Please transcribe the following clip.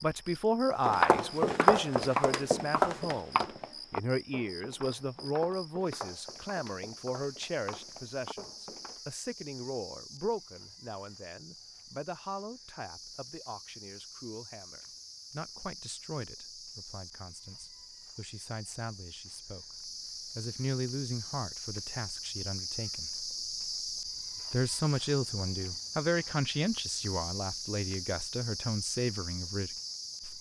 But before her eyes were visions of her dismantled home. In her ears was the roar of voices clamoring for her cherished possessions. A sickening roar, broken now and then by the hollow tap of the auctioneer's cruel hammer. "Not quite destroyed it," replied Constance, though she sighed sadly as she spoke, as if nearly losing heart for the task she had undertaken. "There is so much ill to undo." "How very conscientious you are," laughed Lady Augusta, her tone savoring of ridicule.